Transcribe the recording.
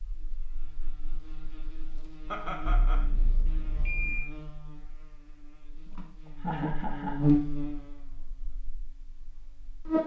(no speech)